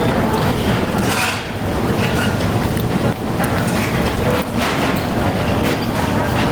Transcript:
(no speech)